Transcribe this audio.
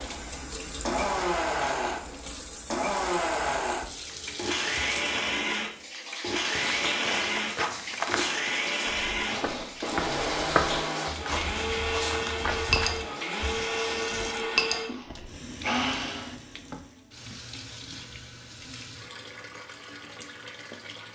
(no speech)